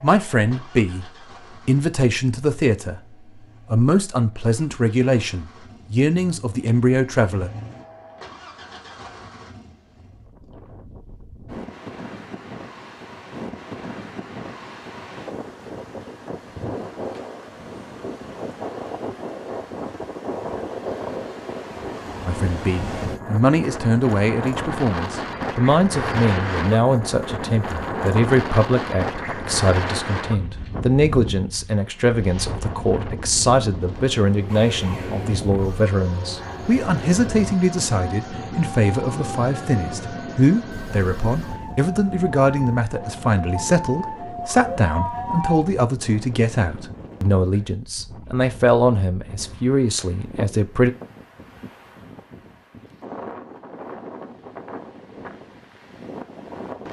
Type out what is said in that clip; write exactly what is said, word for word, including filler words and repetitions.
My Friend B. Invitation to the Theatre. A most unpleasant regulation. Yearnings of the embryo traveller. My Friend B. When money is turned away at each performance. The minds of men were now in such a temper that every public act excited discontent. The negligence and extravagance of the court excited the bitter indignation of these loyal veterans. We unhesitatingly decided in favour of the five thinnest, who, thereupon, evidently regarding the matter as finally settled, sat down and told the other two to get out. No allegiance, and they fell on him as furiously as their pred-